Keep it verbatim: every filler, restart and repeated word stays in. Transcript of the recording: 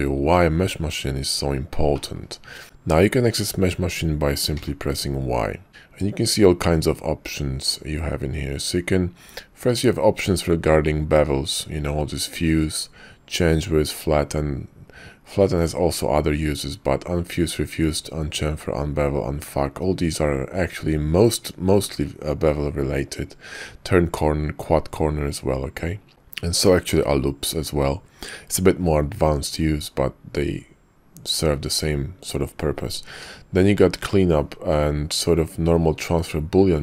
Why a mesh machine is so important. Now you can access mesh machine by simply pressing Y, and you can see all kinds of options you have in here. So you can, first you have options regarding bevels, you know, all this fuse, change width, flatten. Flatten has also other uses, but unfuse, refused, unchamfer, unbevel, unfuck, all these are actually most mostly uh, bevel related. Turn corner, quad corner as well, okay? And so actually are loops as well. It's a bit more advanced use, but they serve the same sort of purpose. Then you got cleanup and sort of normal transfer boolean